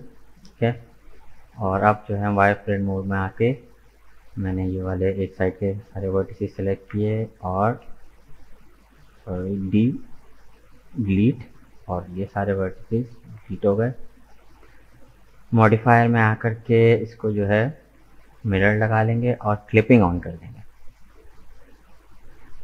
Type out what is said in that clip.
ठीक है। और अब जो है वायर फ्रेम मोड में आके मैंने ये वाले एक साइड के सारे वर्टिसेस सेलेक्ट किए और डिलीट, और ये सारे वर्टिसेस डिलीट हो गए। मॉडिफायर में आकर के इसको जो है मिरर लगा लेंगे और क्लिपिंग ऑन कर देंगे।